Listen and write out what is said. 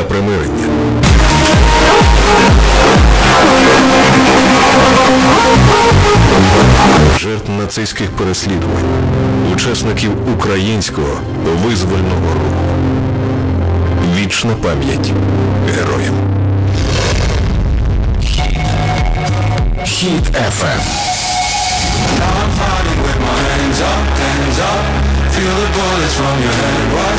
примирення. Жертв нацистських переслідувань, учасників українського визвольного руху. Вічна пам'ять героям. Хіт FM. Now I'm fighting with my hands up, feel the bullets from your head.